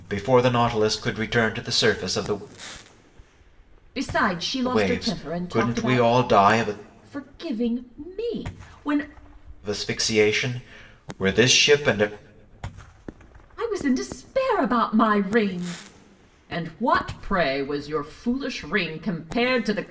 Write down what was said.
before the Nautilus could return to the surface of the Besides, she lost her temper and talked about... Couldn't we all die of forgiving me when... of asphyxiation? Were this ship and I was in despair about my ring. And what, pray, was your foolish ring compared to the